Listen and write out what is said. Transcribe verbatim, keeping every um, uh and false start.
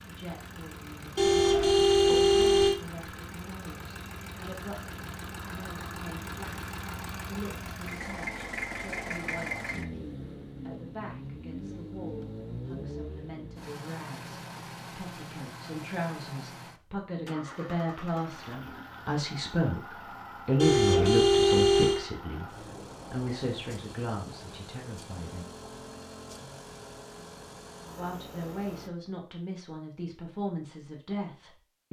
Jack will be the rest of the nose, and abruptly, the nose became flat, the lips detached, gently white to me. At the back, against the wall, hung some lamentable rags, petticoats and trousers, puckered against the bare plaster. As he spoke, Olivier looked at him fixedly, and with so straight a glance that he terrified him. Go out of their way so as not to miss one of these performances of death.